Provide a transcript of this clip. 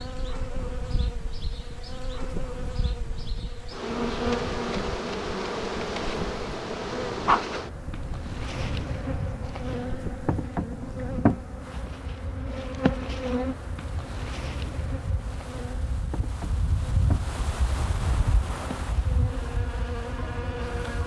(no speech)